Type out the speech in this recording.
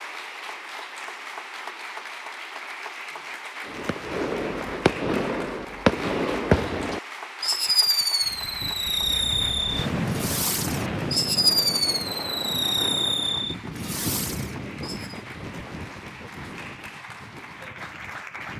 (no speech)